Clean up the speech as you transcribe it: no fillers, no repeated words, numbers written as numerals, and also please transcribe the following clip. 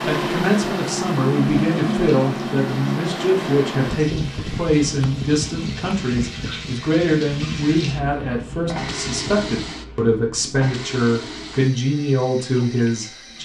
At the commencement of summer, we begin to feel that the mischief which had taken place in distant countries was greater than we had at first suspected. Sort of expenditure congenial to his